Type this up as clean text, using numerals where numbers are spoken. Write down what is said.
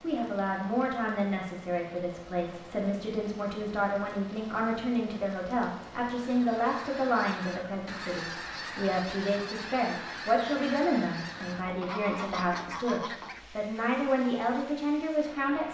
We have allowed more time than necessary for this place, said Mr. Dinsmore to his daughter one evening on returning to their hotel, after seeing the last of the lions of the Crescent City. We have 2 days to spare. What shall be done in them? And by the appearance of the house of steward, that neither when the elder pretender was crowned at